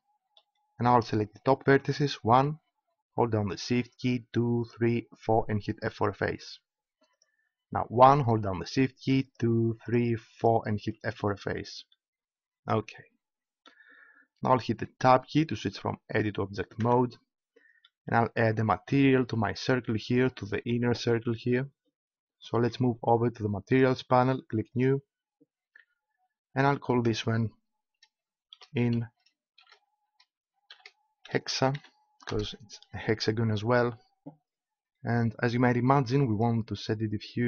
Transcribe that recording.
And now I'll select the top vertices, 1, hold down the Shift key, 2, 3, 4 and hit F for a face. Now 1, hold down the Shift key, 2, 3, 4 and hit F for a face. Okay. Now I'll hit the Tab key to switch from Edit to Object Mode. And I'll add a material to my circle here, to the inner circle here. So let's move over to the Materials panel, click New. And I'll call this one in Hexa, because it's a hexagon as well. And as you might imagine, we want to set the diffusion